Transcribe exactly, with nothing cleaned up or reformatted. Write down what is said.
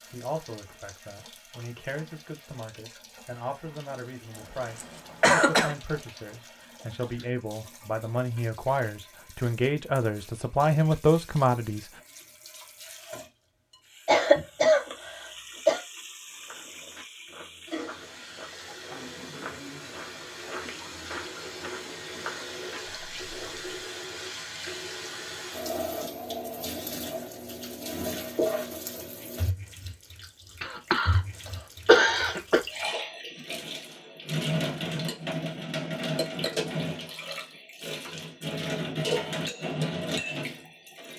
He also expects that, when he carries his goods to market and offers them at a reasonable price, he shall find purchasers, and shall be able, by the money he acquires, to engage others to supply him with those commodities